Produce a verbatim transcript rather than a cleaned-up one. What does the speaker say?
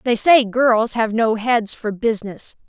They say girls have no heads for business.